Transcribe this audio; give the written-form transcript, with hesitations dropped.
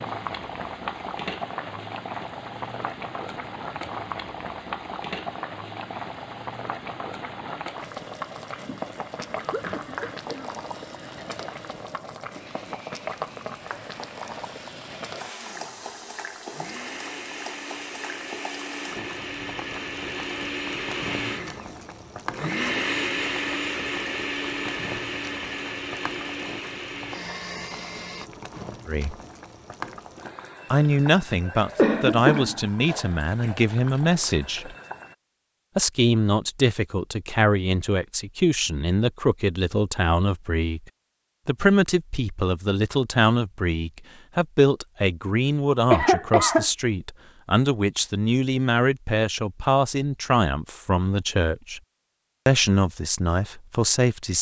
I knew nothing but that I was to meet a man and give him a message. A scheme not difficult to carry into execution in the crooked little town of Brieg. The primitive people of the little town of Brieg have built a greenwood arch across the street, under which the newly married pair shall pass in triumph from the church. Possession of this knife, for safety's